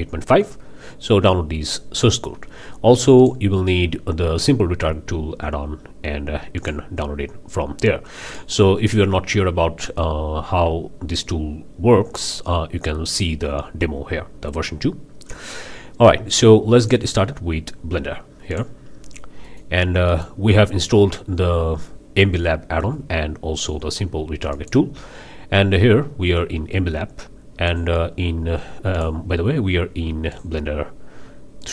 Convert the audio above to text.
8.5. So download these source code. Also, you will need the simple retarget tool add-on, and you can download it from there. So if you are not sure about how this tool works, you can see the demo here, the version 2. All right, so let's get started with Blender here. And we have installed the MBLab add-on and also the simple retarget tool. And here we are in MBLab, and by the way, we are in Blender